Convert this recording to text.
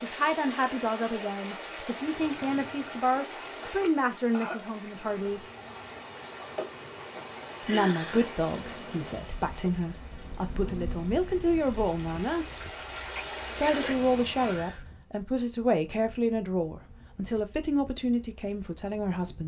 Is tied on Happy Dog up again. But do you think Panda ceased to bark? Bring Master and Mrs. home from the party. Nana, good dog, he said, patting her. I've put a little milk into your bowl, Nana. Decided to roll the shy wrap and put it away carefully in a drawer, until a fitting opportunity came for telling her husband